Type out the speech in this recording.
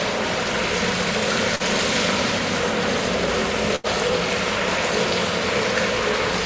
(no speech)